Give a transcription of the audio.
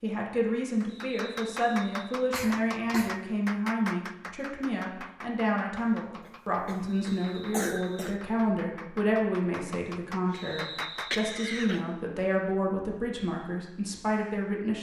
He had good reason to fear, for suddenly a foolish Merry Andrew came behind me, tripped me up, and down I tumbled. Robinsons know that we are bored with their calendar, whatever we may say to the contrary, just as we know that they are bored with the bridge markers, in spite of their written